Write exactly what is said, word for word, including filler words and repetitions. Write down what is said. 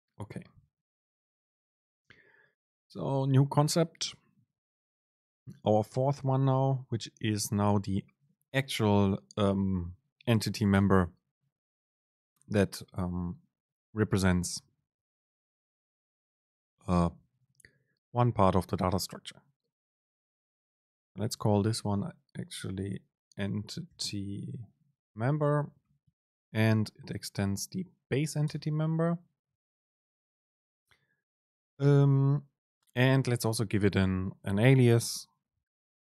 Okay. So new concept. Our fourth one now, which is now the actual um, entity member that um, represents uh, one part of the data structure. Let's call this one actually entity member, and it extends the base entity member. Um, and let's also give it an, an alias